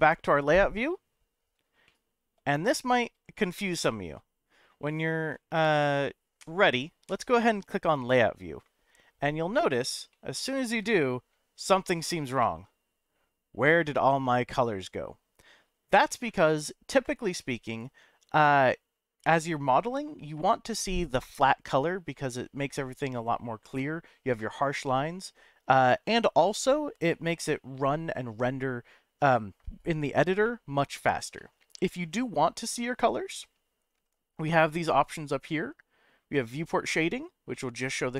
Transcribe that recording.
back to our layout view. And this might confuse some of you. When you're ready, let's go ahead and click on layout view. And you'll notice, as soon as you do, something seems wrong. Where did all my colors go? That's because, typically speaking, as you're modeling, you want to see the flat color because it makes everything a lot more clear. You have your harsh lines. And also, it makes it run and render in the editor much faster. If you do want to see your colors, we have these options up here. We have viewport shading, which will just show the